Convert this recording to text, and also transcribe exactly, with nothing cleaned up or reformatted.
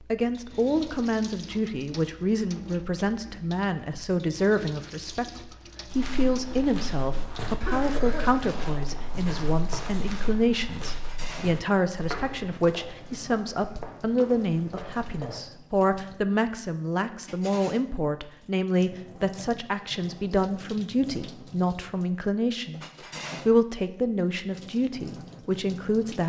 Against all the commands of duty which reason represents to man as so deserving of respect, he feels in himself a powerful counterpoise in his wants and inclinations, the entire satisfaction of which he sums up under the name of happiness. For the maxim lacks the moral import, namely, that such actions be done from duty, not from inclination. We will take the notion of duty, which includes that